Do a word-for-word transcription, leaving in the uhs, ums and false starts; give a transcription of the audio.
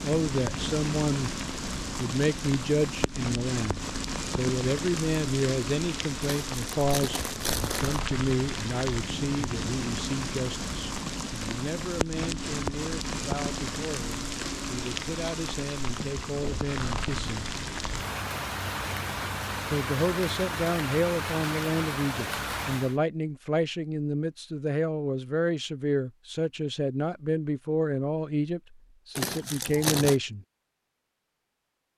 Oh, that someone would make me judge in the land. Say, let every man who has any complaint or cause come to me, and I would see that he receive justice. And whenever a man came near to bow before him, he would put out his hand and take hold of him and kiss him. So Jehovah sent down hail upon the land of Egypt, and the lightning flashing in the midst of the hail was very severe, such as had not been before in all Egypt, since it became a nation.